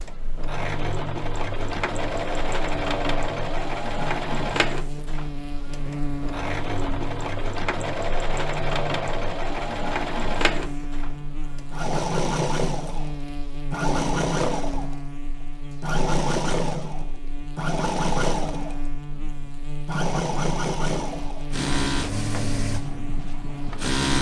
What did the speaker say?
(no speech)